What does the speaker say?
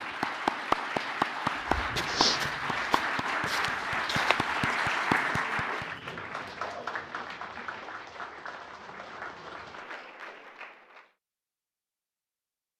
(no speech)